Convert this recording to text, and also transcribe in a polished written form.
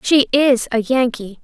She is a Yankee.